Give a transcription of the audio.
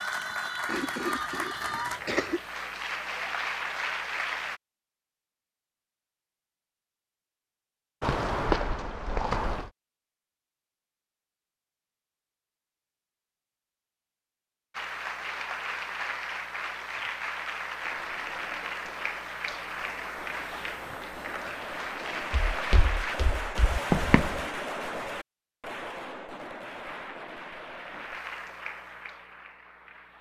(no speech)